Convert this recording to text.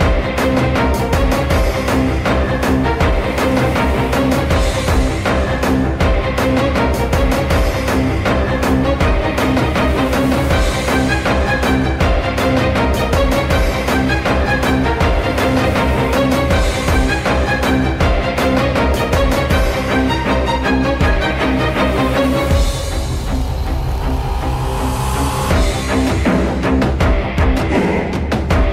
(no speech)